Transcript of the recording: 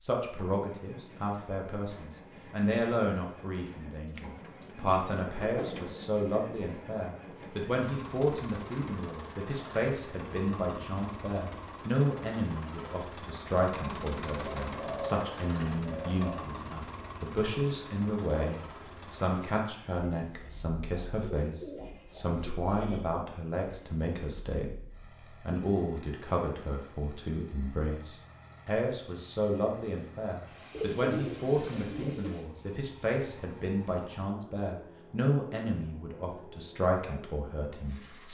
Such prerogatives have fair persons, and they alone are free from danger. Parthenopaeus was so lovely and fair, that when he fought in the Theban wars, if his face had been by chance bare, no enemy would offer to strike him or hurt him, such eminent beauty is that. The bushes in the way, some catch her neck, some kiss her face, some twine about her legs to make her stay, and all did covet her for to embrace. Paeus was so lovely and fair, that when he fought in the Theban wars, if his face had been by chance bare, no enemy would offer to strike at or hurt him.